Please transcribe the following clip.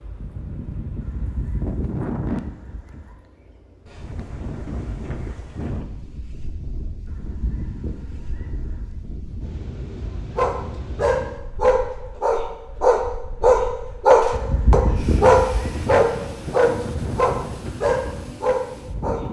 (no speech)